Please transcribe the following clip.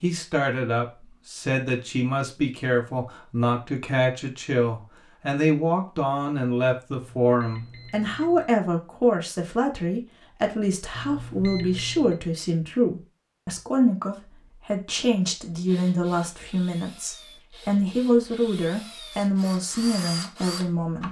He started up, said that she must be careful not to catch a chill, and they walked on and left the forum. And however coarse the flattery, at least half will be sure to seem true. Raskolnikov had changed during the last few minutes, and he was ruder and more sneering every moment.